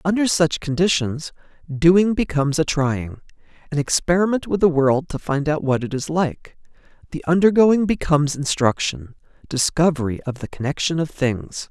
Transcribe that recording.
Under such conditions, doing becomes a trying, an experiment with the world to find out what it is like. The undergoing becomes instruction, discovery of the connection of things.